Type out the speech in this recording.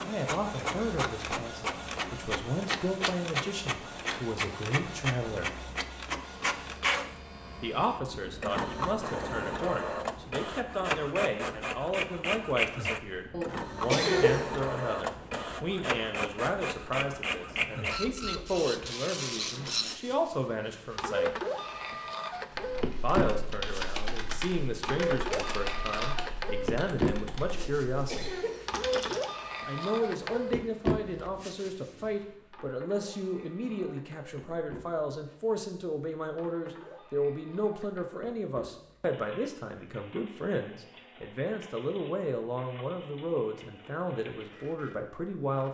I have often heard of this castle, which was once built by a magician who was a great traveler." The officers thought he must have turned a corner, so they kept on their way, and all of them likewise disappeared, one after another. Queen Anne was rather surprised at this, and hastening forward to learn the reason, she also vanished from sight. Files turned around, and seeing the strangers for the first time, examined them with much curiosity. "I know it is undignified in officers to fight, but unless you immediately capture Private Files and force him to obey my orders, there will be no plunder for any of us." Who had by this time become good friends, advanced a little way along one of the roads and found that it was bordered by pretty wild